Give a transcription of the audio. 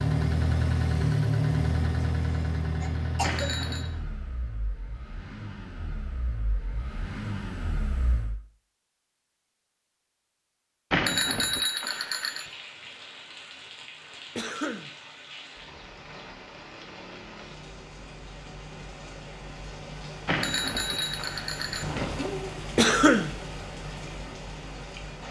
(no speech)